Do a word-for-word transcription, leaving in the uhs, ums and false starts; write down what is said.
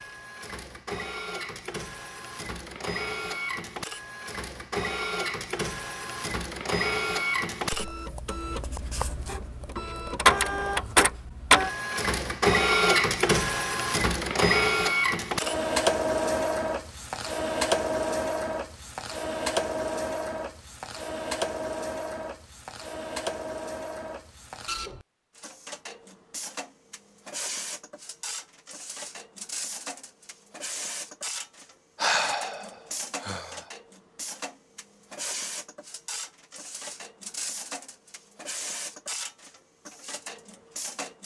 (no speech)